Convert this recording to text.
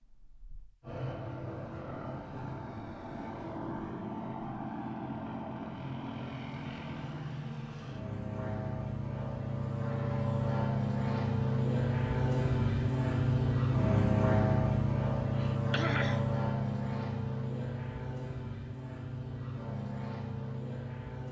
(no speech)